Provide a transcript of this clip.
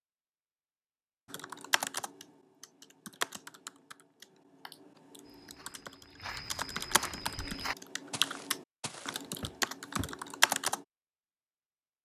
(no speech)